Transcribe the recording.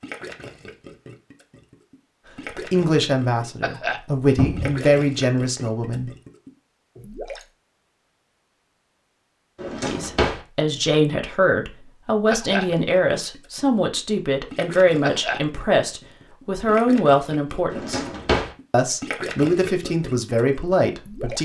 English ambassador, a witty and very generous nobleman. As Jane had heard, a West Indian heiress, somewhat stupid and very much impressed with her own wealth and importance. Thus, Louis XV was very polite,